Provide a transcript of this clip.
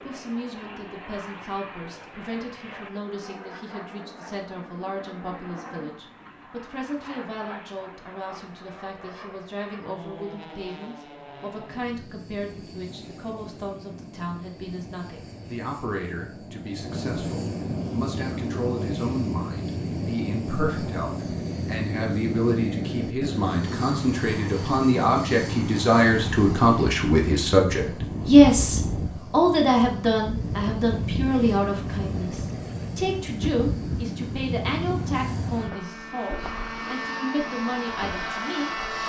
His amusement at the peasant's outburst prevented him from noticing that he had reached the center of a large and populous village, but presently a violent jolt aroused him to the fact that he was driving over wooden pavements of a kind compared with which the cobblestones of the town had been as nothing. The operator, to be successful, must have control of his own mind, be in perfect health, and have the ability to keep his mind concentrated upon the object he desires to accomplish with his subject. Yes, all that I have done purely out of kindness. Take to do is to pay the annual tax upon these souls, and to remit the money either to me